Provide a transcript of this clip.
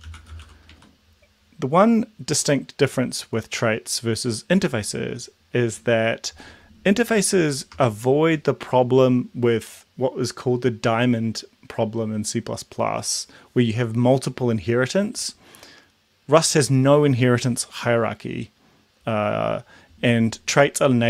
The one distinct difference with traits versus interfaces is that interfaces avoid the problem with what was called the diamond problem in C++, where you have multiple inheritance. Rust has no inheritance hierarchy, and traits are